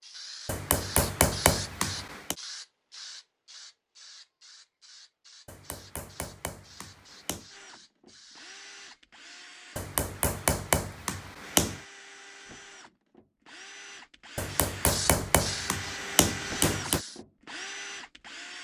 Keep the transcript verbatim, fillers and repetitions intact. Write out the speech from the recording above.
(no speech)